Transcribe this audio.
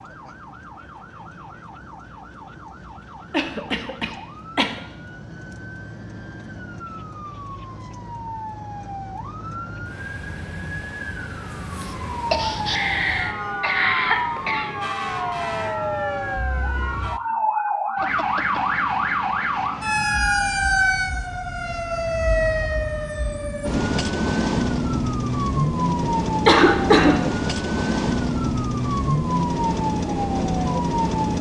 (no speech)